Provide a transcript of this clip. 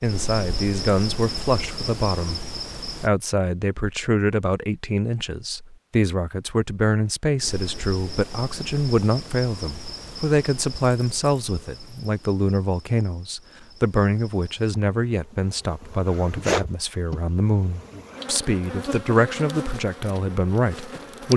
Inside, these guns were flush with the bottom. Outside, they protruded about 18 inches. These rockets were to burn in space, it is true, but oxygen would not fail them, for they could supply themselves with it, like the lunar volcanoes, the burning of which has never yet been stopped by the want of atmosphere around the moon. Speed, if the direction of the projectile had been right,